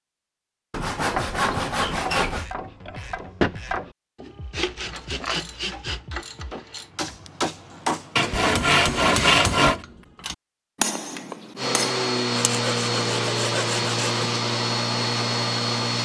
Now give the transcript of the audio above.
(no speech)